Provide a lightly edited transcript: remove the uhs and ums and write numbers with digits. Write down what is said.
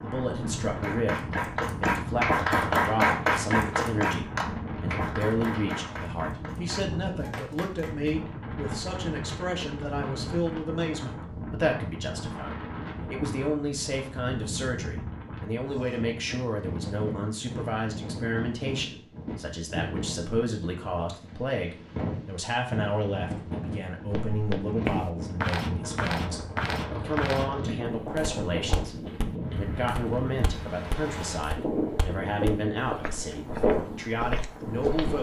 The bullet had struck a rib and deflected and robbed some of its energy, and had barely reached the heart. He said nothing, but looked at me with such an expression that I was filled with amazement. But that could be justified. It was the only safe kind of surgery, and the only way to make sure there was no unsupervised experimentation, such as that which supposedly caused the plague. There was half an hour left, and he began opening the little bottles and making his films. I'd come along to handle press relations, and had gotten romantic about the countryside, never having been out of the city before. Patriotic, noble vote.